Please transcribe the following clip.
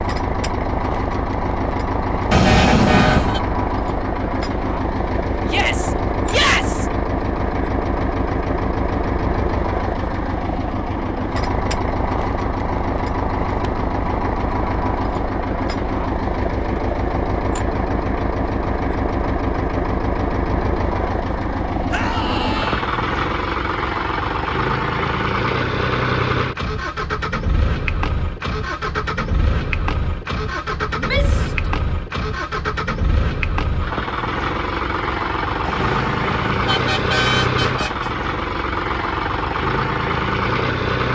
Yes! Yes! Missed!